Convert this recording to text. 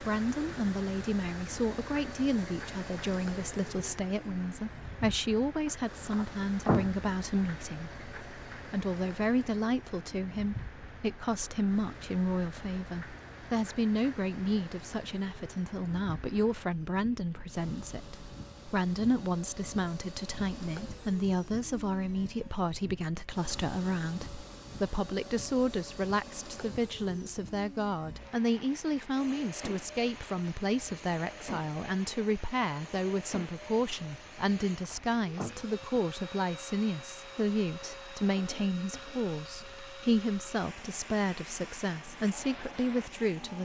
Brandon and the Lady Mary saw a great deal of each other during this little stay at Windsor, as she always had some plan to bring about a meeting, and although very delightful to him, it cost him much in royal favour. There has been no great need of such an effort until now, but your friend Brandon presents it. Brandon at once dismounted to tighten it, and the others of our immediate party began to cluster around. The public disorders relaxed the vigilance of their guard, and they easily found means to escape from the place of their exile and to repair, though with some precaution, and in disguise, to the court of Licinius the Lute, to maintain his cause. He himself despaired of success, and secretly withdrew to the